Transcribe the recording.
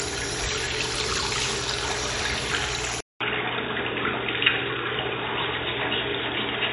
(no speech)